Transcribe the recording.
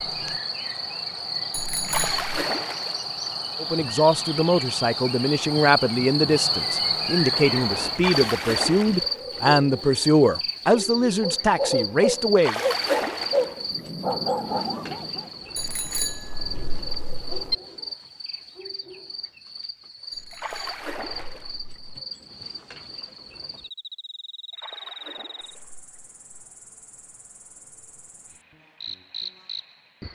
Open exhaust of the motorcycle diminishing rapidly in the distance, indicating the speed of the pursued and the pursuer. As the lizard's taxi raced away,